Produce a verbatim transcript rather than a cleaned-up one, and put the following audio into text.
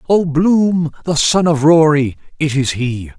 O Bloom, the son of Rory, it is he.